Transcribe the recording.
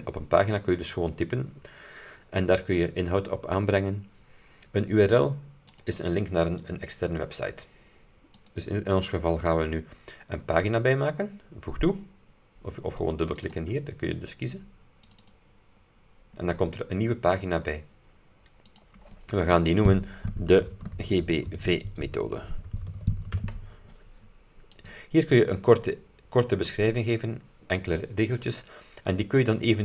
Op een pagina kun je dus gewoon typen en daar kun je inhoud op aanbrengen. Een URL is een link naar een externe website. Dus in ons geval gaan we nu een pagina bijmaken. Voeg toe. Of gewoon dubbelklikken hier, dan kun je dus kiezen. En dan komt er een nieuwe pagina bij. We gaan die noemen de GBV-methode. Hier kun je een korte beschrijving geven, enkele regeltjes, en die kun je dan even